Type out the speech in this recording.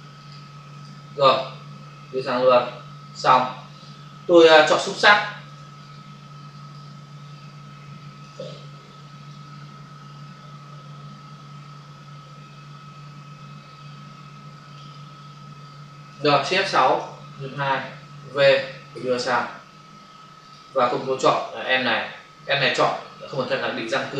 Rồi, đưa sang luôn. Xong. Tôi chọn xúc xắc. Rồi, F6 2 về đưa sang và tôi chọn em này chọn không cẩn thận là định răng cưa.